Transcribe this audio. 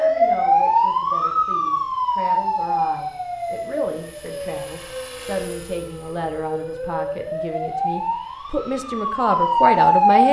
You know which was the better please, Traddles or I? It really, said Traddles, suddenly taking a letter out of his pocket and giving it to me, put Mr. Micawber quite out of my head.